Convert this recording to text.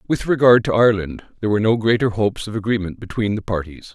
With regard to Ireland, there were no greater hopes of agreement between the parties.